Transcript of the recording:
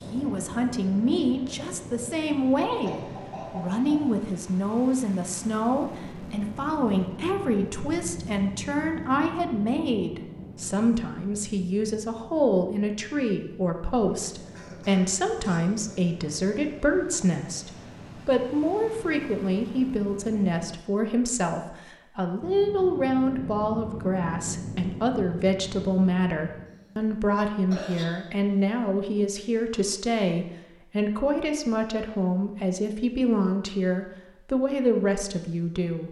He was hunting me just the same way, running with his nose in the snow and following every twist and turn I had made. Sometimes he uses a hole in a tree or post, and sometimes a deserted bird's nest. But more frequently he builds a nest for himself, a little round ball of grass and other vegetable matter. Sun brought him here, and now he is here to stay, and quite as much at home as if he belonged here, the way the rest of you do.